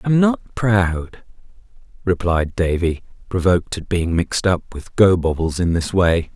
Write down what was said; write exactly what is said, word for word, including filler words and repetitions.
"I'm not proud," replied Davy, provoked at being mixed up with Gobobbles in this way.